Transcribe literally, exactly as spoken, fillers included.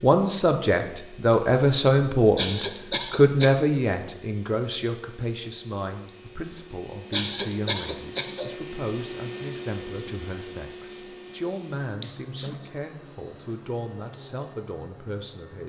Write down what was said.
One subject, though ever so important, could never yet engross your capacious mind. The principal of these two young ladies is proposed as an exemplar to her sex. But your man seems so careful to adorn that self-adorned person of his,